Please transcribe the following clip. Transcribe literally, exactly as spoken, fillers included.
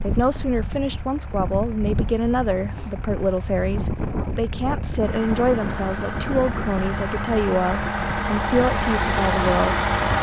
They've no sooner finished one squabble than they begin another, the pert little fairies. They can't sit and enjoy themselves like two old cronies I could tell you of, and feel at peace with all the world.